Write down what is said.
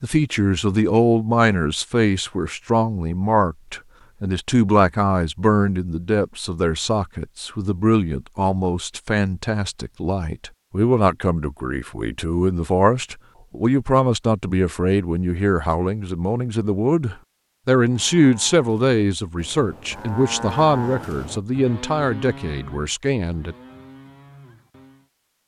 The features of the old miner's face were strongly marked, and his 2 black eyes burned in the depths of their sockets with a brilliant, almost fantastic light. "We will not come to grief, we two, in the forest. Will you promise not to be afraid when you hear howlings and moanings in the wood?" There ensued several days of research in which the Han records of the entire decade were scanned